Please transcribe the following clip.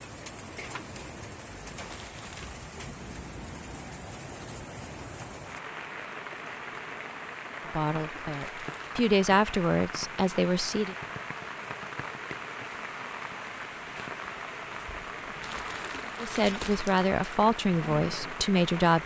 Bottle cut. A few days afterwards, as they were seated. He said with rather a faltering voice to Major Dobbs,